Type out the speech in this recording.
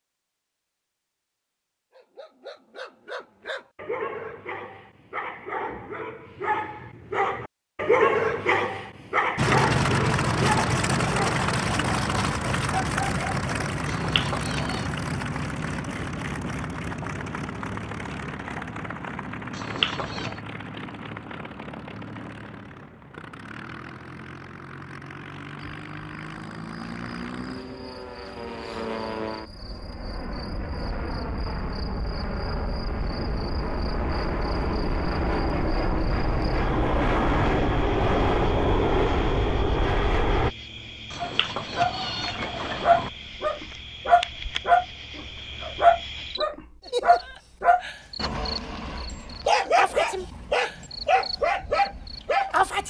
(no speech)